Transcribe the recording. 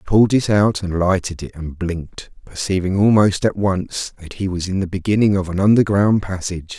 pulled it out and lighted it and blinked, perceiving almost at once that he was in the beginning of an underground passage